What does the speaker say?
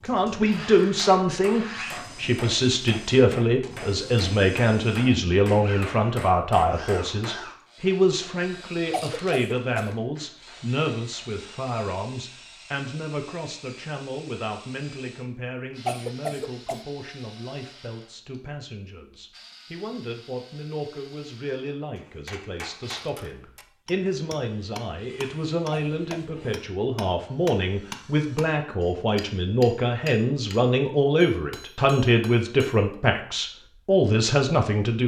Can't we do something? She persisted tearfully, as Esme cantered easily along in front of our tired horses. He was frankly afraid of animals, nervous with firearms, and never crossed the Channel without mentally comparing the numerical proportion of life belts to passengers. He wondered what Minorca was really like as a place to stop in. In his mind's eye, it was an island in perpetual half-mourning, with black or white Minorca hens running all over it, hunted with different packs. All this has nothing to do